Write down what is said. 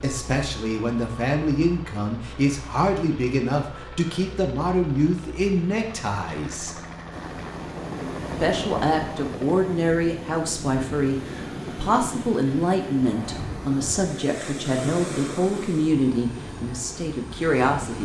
especially when the family income is hardly big enough to keep the modern youth in neckties. Special act of ordinary housewifery, possible enlightenment on a subject which had held the whole community in a state of curiosity.